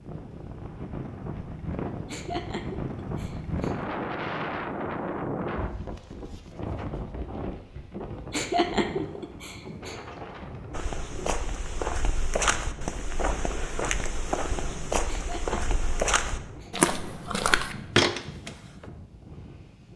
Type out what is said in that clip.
(no speech)